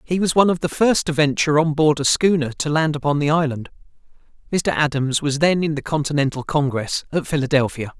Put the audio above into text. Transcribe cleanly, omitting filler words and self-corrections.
He was one of the first to venture on board a schooner to land upon the island. Mr. Adams was then in the Continental Congress at Philadelphia.